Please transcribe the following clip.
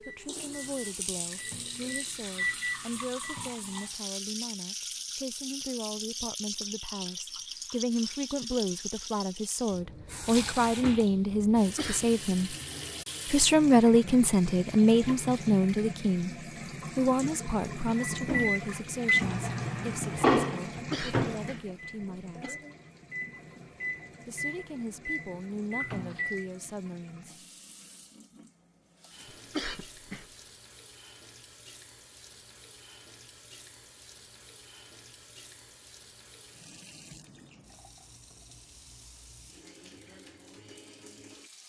But Tristan avoided the blow, drew his sword, and drove before him the cowardly monarch, chasing him through all the apartments of the palace, giving him frequent blows with the flat of his sword, while he cried in vain to his knights to save him. Tristram readily consented and made himself known to the king, who on his part promised to reward his exertions, if successful, with whatever gift he might ask. The Sudic and his people knew nothing of Cleo's submarines.